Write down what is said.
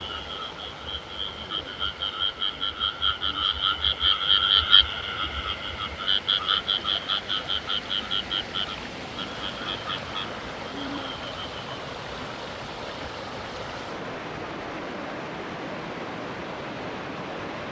(no speech)